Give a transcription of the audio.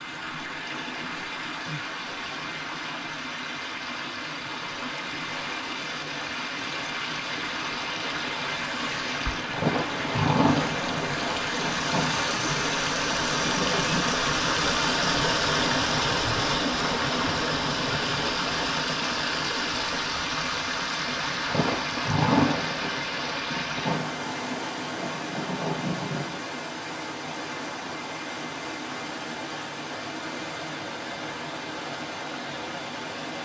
(no speech)